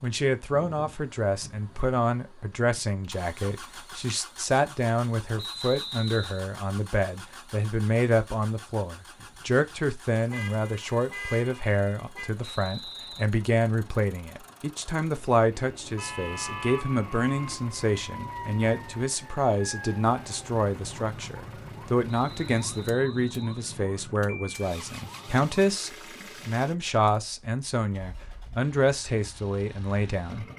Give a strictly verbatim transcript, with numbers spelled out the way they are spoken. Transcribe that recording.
When she had thrown off her dress and put on a dressing jacket, she sat down with her foot under her on the bed that had been made up on the floor, jerked her thin and rather short plait of hair to the front, and began replaiting it. Each time the fly touched his face, it gave him a burning sensation, and yet, to his surprise, it did not destroy the structure, though it knocked against the very region of his face where it was rising. Countess, Madame Schoss, and Sonia undressed hastily and lay down.